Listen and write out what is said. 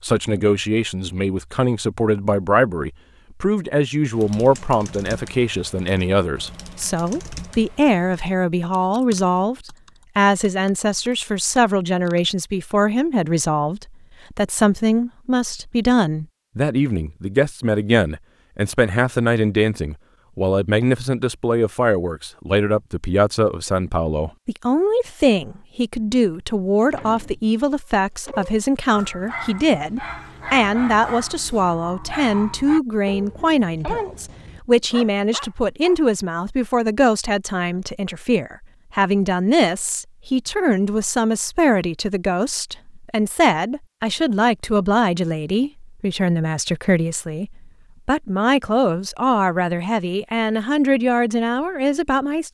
Such negotiations, made with cunning supported by bribery, proved as usual more prompt and efficacious than any others. So, the heir of Harrowby Hall resolved, as his ancestors for several generations before him had resolved, that something must be done. That evening, the guests met again, and spent half the night in dancing, while a magnificent display of fireworks lighted up the Piazza of San Paolo. The only thing he could do to ward off the evil effects of his encounter, he did, and that was to swallow 10 2-grain quinine pills, which he managed to put into his mouth before the ghost had time to interfere. Having done this, he turned with some asperity to the ghost, and said, "I should like to oblige a lady," returned the master courteously, "but my clothes are rather heavy, and 100 yards an hour is about my